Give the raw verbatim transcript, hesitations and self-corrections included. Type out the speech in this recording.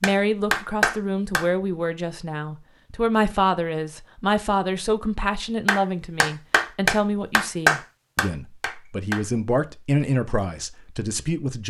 Mary looked across the room to where we were just now, to where my father is, my father so compassionate and loving to me, and tell me what you see. Yin. But he was embarked in an enterprise to dispute with